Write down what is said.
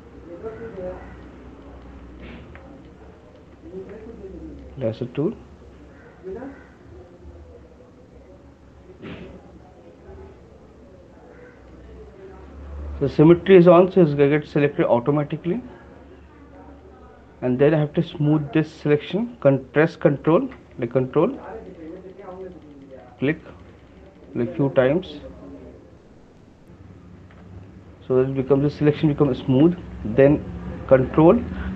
lasso tool, the symmetry is on, so it gets selected automatically. And then I have to smooth this selection. Press control, click like few times, so it becomes, the selection becomes smooth. Then control